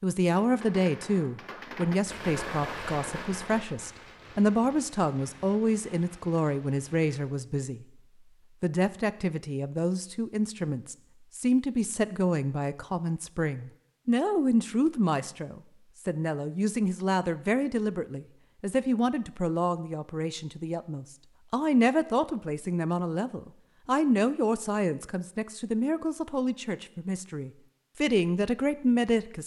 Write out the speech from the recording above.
It was the hour of the day, too, when yesterday's crop of gossip was freshest, and the barber's tongue was always in its glory when his razor was busy. The deft activity of those two instruments seemed to be set going by a common spring. "No, in truth, maestro," said Nello, using his lather very deliberately, as if he wanted to prolong the operation to the utmost. "I never thought of placing them on a level. I know your science comes next to the miracles of Holy Church for mystery. Fitting that a great medicus